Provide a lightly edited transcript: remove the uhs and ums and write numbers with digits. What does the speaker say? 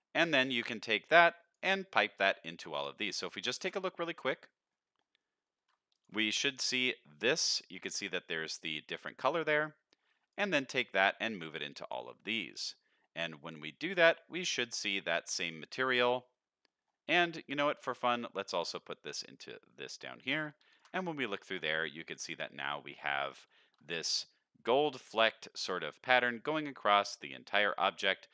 And then you can take that and pipe that into all of these. So if we just take a look really quick, we should see this. You can see that there's the different color there. And then take that and move it into all of these. And when we do that, we should see that same material. And you know what, for fun, let's also put this into this down here. And when we look through there, you can see that now we have this gold flecked sort of pattern going across the entire object.